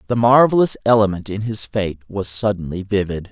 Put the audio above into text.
The marvelous element in his fate was suddenly vivid.